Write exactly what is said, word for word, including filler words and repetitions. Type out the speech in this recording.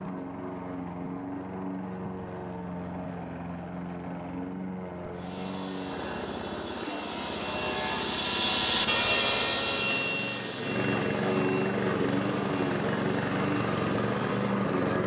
(no speech)